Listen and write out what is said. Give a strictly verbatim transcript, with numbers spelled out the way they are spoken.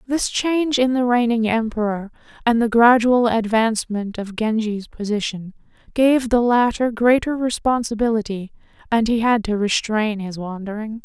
This change in the reigning emperor and the gradual advancement of Genji's position gave the latter greater responsibility, and he had to restrain his wandering.